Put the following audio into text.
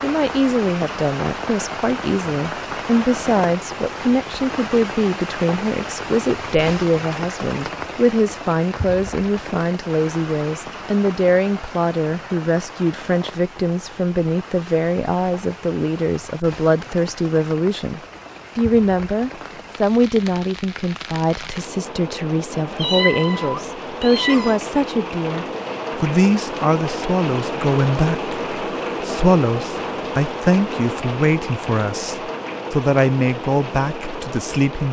He might easily have done that, yes, quite easily. And besides, what connection could there be between her exquisite dandy of a husband, with his fine clothes and refined lazy ways, and the daring plotter who rescued French victims from beneath the very eyes of the leaders of a bloodthirsty revolution? Do you remember? Some we did not even confide to Sister Teresa of the Holy Angels, though she was such a dear. For these are the swallows going back. Swallows, I thank you for waiting for us, so that I may go back to the sleeping